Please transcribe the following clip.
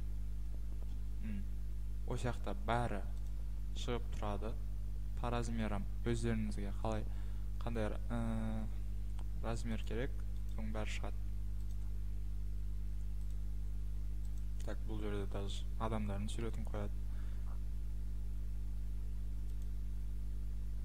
Oşaqda bari шығып тұрады. По размерам өздеріңізге қандай размер керек, соның бәрі шығады. Так, бұл жерде даже адамдардың суретін қояды.